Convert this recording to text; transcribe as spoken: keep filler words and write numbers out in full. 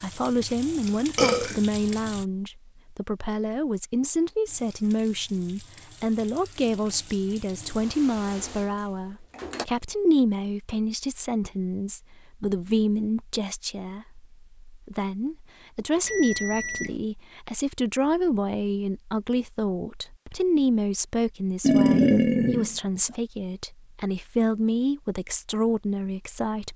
I followed him and went back to the main lounge. The propeller was instantly set in motion, and the log gave our speed as twenty miles per hour. Captain Nemo finished his sentence with a vehement gesture. Then, addressing me directly, as if to drive away an ugly thought, Captain Nemo spoke in this way. He was transfigured, and he filled me with extraordinary excitement.